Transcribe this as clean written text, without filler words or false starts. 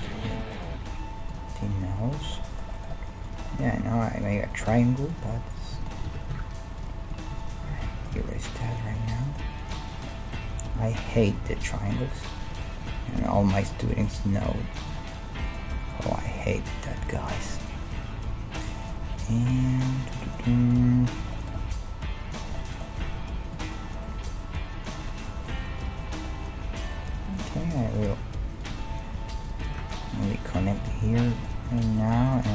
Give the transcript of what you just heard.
Team mouse. Yeah, now I make a triangle, that's erase that right now. I hate the triangles, and all my students know how I hate that, guys. And okay, I will only connect here and now.